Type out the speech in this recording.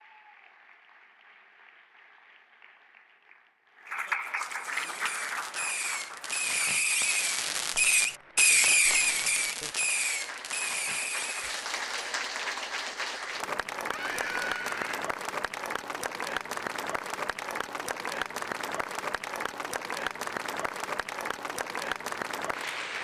(no speech)